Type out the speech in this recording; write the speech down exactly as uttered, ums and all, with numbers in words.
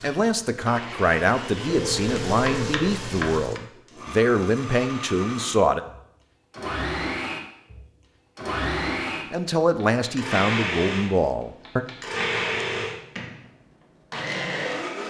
At last the cock cried out that he had seen it lying beneath the world. There Limpang Chung sought it, until at last he found the golden ball.